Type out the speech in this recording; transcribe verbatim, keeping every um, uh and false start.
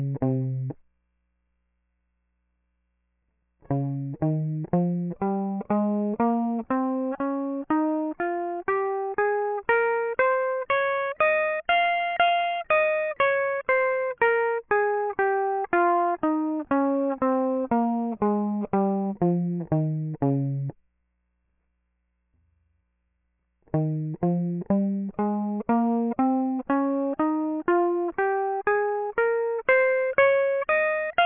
(no speech)